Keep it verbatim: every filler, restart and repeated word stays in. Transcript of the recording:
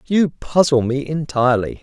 You puzzle me entirely.